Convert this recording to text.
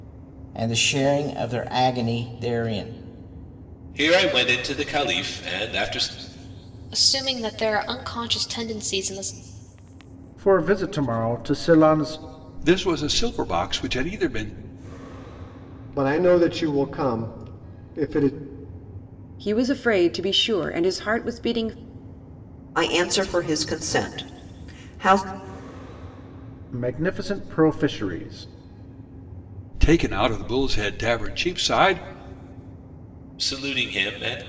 and the sharing of their agony therein. Here I went into the Caliph, and after assuming that there are unconscious tendencies in this for a visit tomorrow to Ceylon's. This was a silver box which had either been. But I know that you will come, if it is. He was afraid, to be sure, and his heart was beating. I answer for his consent. How magnificent pearl fisheries. Taken out of the Bull's Head Tavern, Cheapside. Saluting him and